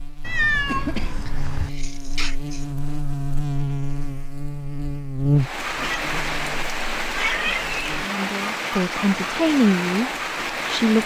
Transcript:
For entertaining you, she looked